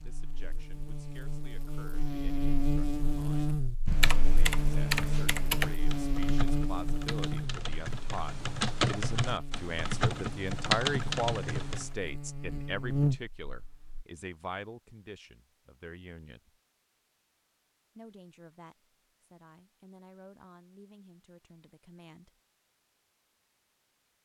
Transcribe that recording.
This objection would scarcely occur to any instructed mind, saying that a certain degree of specious plausibility will be untaught. It is enough to answer that the entire equality of the states in every particular is a vital condition of their union. No danger of that, said I, and then I rode on, leaving him to return to the command.